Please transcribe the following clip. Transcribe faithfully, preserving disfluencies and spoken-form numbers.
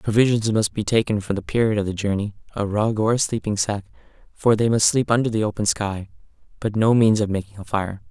Provisions must be taken for the period of the journey, a rug or a sleeping sack, for they must sleep under the open sky, but no means of making a fire.